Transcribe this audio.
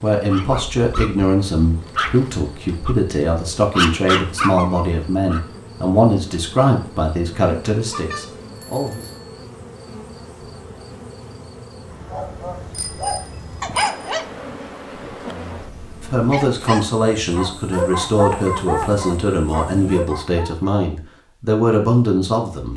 where imposture, ignorance and brutal cupidity are the stock in trade of a small body of men, and one is described by these characteristics. Always. If her mother's consolations could have restored her to a pleasanter and more enviable state of mind, there were abundance of them.